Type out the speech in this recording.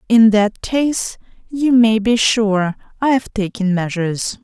In that case, you may be sure I have taken measures.